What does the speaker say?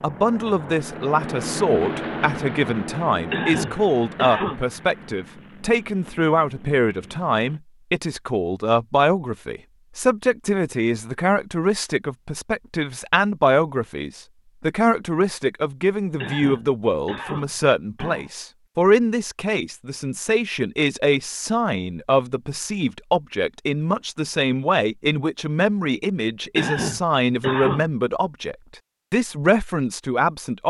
A bundle of this latter sort, at a given time, is called a perspective. Taken throughout a period of time, it is called a biography. Subjectivity is the characteristic of perspectives and biographies, the characteristic of giving the view of the world from a certain place. For in this case, the sensation is a sign of the perceived object in much the same way in which a memory image is a sign of a remembered object. This reference to absent